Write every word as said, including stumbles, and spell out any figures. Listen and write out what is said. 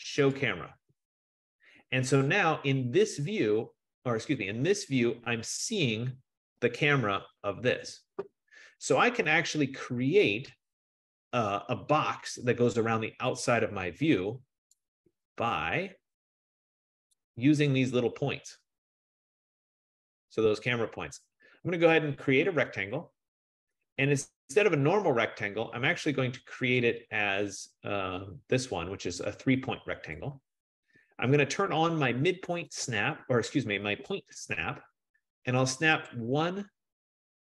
show camera. And so now in this view, or excuse me, in this view, I'm seeing the camera of this. So I can actually create a, a box that goes around the outside of my view by using these little points. So those camera points. I'm going to go ahead and create a rectangle. And instead of a normal rectangle, I'm actually going to create it as uh, this one, which is a three-point rectangle. I'm going to turn on my midpoint snap, or excuse me, my point snap, and I'll snap one